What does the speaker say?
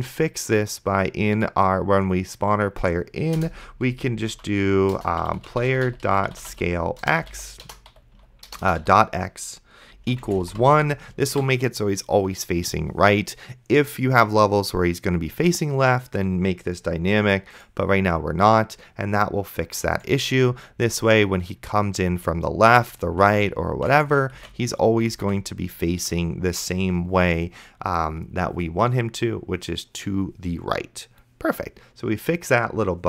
fix this by when we spawn our player in, we can just do player.scale x .x equals 1. This will make it so he's always facing right. If you have levels where he's going to be facing left, then make this dynamic, but right now we're not, and that will fix that issue. This way, when he comes in from the left, the right, or whatever, he's always going to be facing the same way that we want him to, which is to the right. Perfect. So we fix that little bug.